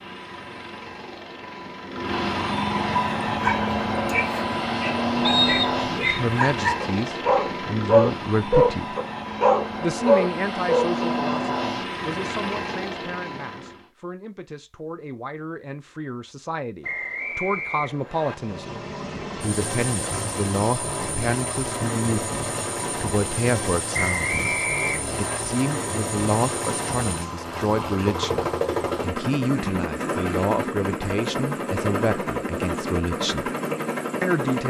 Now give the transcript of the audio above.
Her Majesties, we will repeat it. The seeming anti-social philosophy is a somewhat transparent mask for an impetus toward a wider and freer society, toward cosmopolitanism. Independence, the North, Copernicus and Newton. To Voltaire, for example, it seemed that the laws of astronomy destroyed religion, and he utilized the law of gravitation as a weapon against religion. Details